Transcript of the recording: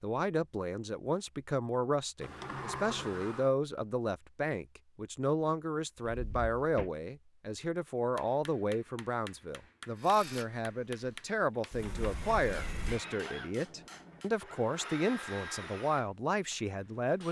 The wide uplands at once become more rustic, especially those of the left bank, which no longer is threaded by a railway, as heretofore all the way from Brownsville. The Wagner habit is a terrible thing to acquire, Mr. Idiot. And of course, the influence of the wild life she had led was